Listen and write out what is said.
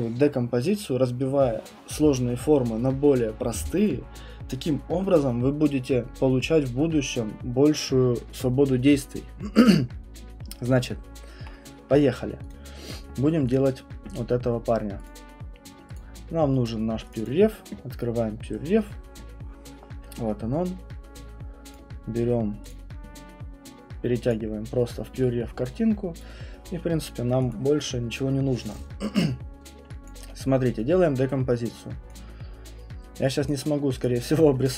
декомпозицию, разбивая сложные формы на более простые. Таким образом вы будете получать в будущем большую свободу действий. Значит, поехали. Будем делать вот этого парня. Нам нужен наш PureRef. Открываем PureRef. Вот он. Берем, перетягиваем просто в PureRef картинку. И в принципе нам больше ничего не нужно. Смотрите, делаем декомпозицию. Я сейчас не смогу, скорее всего, обрисовать